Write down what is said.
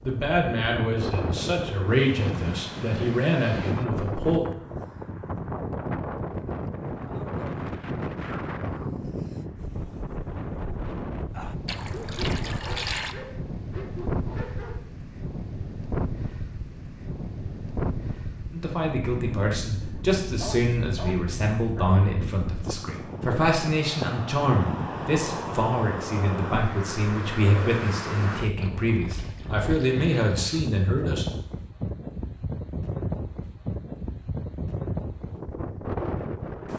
The bad man was in such a rage at this that he ran at him with a pole. To find the guilty person just as soon as we were assembled down in front of the screen. For fascination and charm, this far exceeded the banquet scene which we had witnessed in the taking previously. I fear they may have seen and heard us.